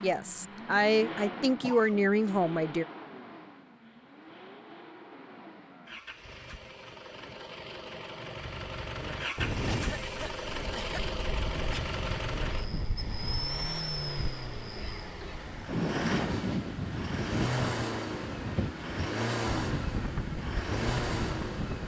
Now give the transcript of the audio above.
Yes, I think you are nearing home, my dear.